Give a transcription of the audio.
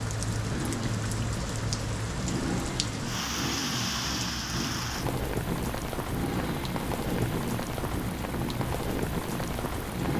(no speech)